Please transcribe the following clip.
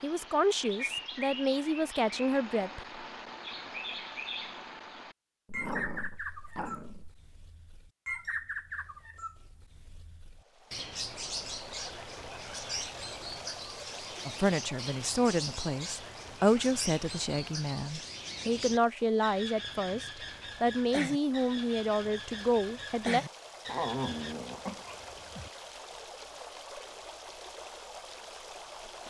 He was conscious that Maisie was catching her breath. Furniture had been stored in the place, Ojo said to the Shaggy Man. He could not realize at first that Maisie, whom he had ordered to go, had left.